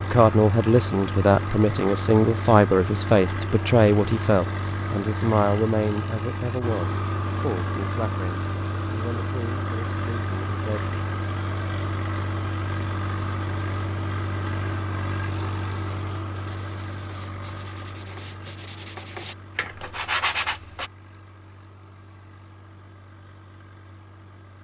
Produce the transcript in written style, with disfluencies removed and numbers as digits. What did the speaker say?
The Cardinal had listened without permitting a single fibre of his face to betray what he felt, and his smile remained as it ever was, full and flattering. And when the Queen finished speaking, he said,